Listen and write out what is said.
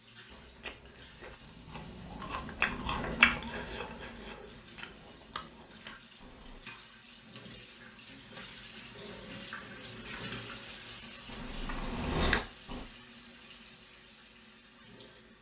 (no speech)